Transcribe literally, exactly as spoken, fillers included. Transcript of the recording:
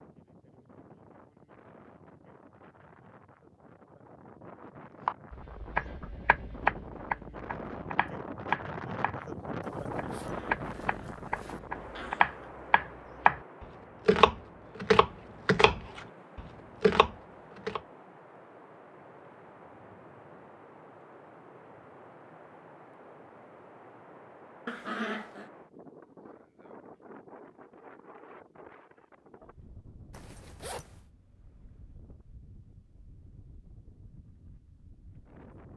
(no speech)